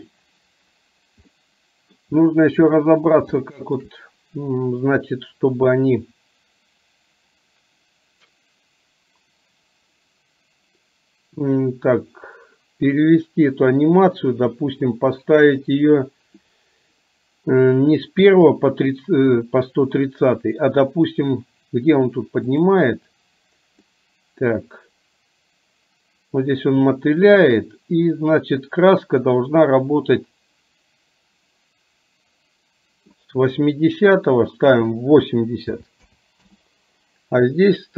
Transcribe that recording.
Нужно еще разобраться, как вот, значит, чтобы они так перевести эту анимацию, допустим, поставить ее не с 1 по 130, а допустим, где он тут поднимает. Так, вот здесь он мотыляет, и значит краска должна работать с 80, ставим 80, а здесь